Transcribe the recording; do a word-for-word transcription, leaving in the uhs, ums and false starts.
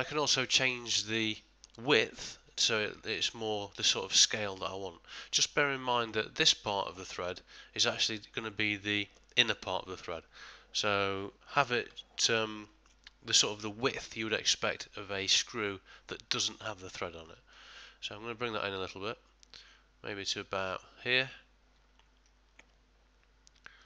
I can also change the width so it's more the sort of scale that I want. Just bear in mind that this part of the thread is actually going to be the inner part of the thread. So have it um, the sort of the width you would expect of a screw that doesn't have the thread on it. So I'm going to bring that in a little bit, maybe to about here.